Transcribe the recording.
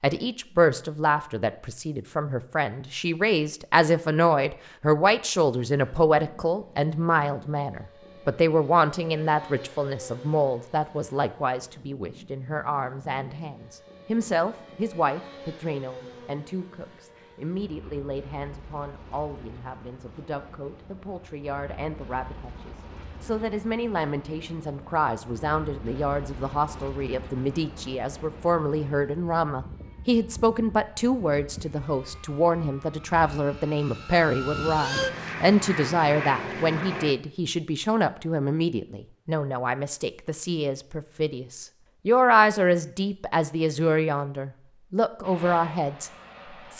At each burst of laughter that proceeded from her friend, she raised, as if annoyed, her white shoulders in a poetical and mild manner. But they were wanting in that richfulness of mold that was likewise to be wished in her arms and hands. Himself, his wife, Petrino, and 2 cooks immediately laid hands upon all the inhabitants of the dovecote, the poultry yard, and the rabbit hutches, so that as many lamentations and cries resounded in the yards of the hostelry of the Medici as were formerly heard in Rama. He had spoken but 2 words to the host to warn him that a traveler of the name of Perry would arrive, and to desire that, when he did, he should be shown up to him immediately. No, I mistake. The sea is perfidious. Your eyes are as deep as the azure yonder. Look over our heads.